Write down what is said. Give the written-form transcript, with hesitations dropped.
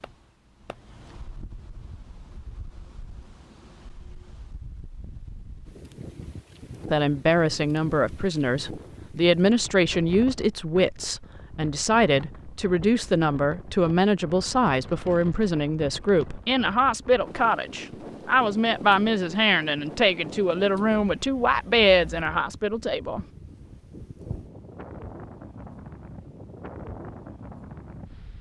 That embarrassing number of prisoners, the administration used its wits and decided to reduce the number to a manageable size before imprisoning this group. In the hospital cottage, I was met by Mrs. Harrington and taken to a little room with 2 white beds and a hospital table.